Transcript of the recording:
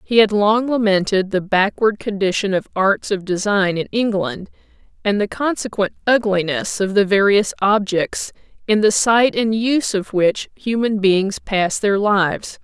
He had long lamented the backward condition of arts of design in England and the consequent ugliness of the various objects in the sight and use of which human beings pass their lives.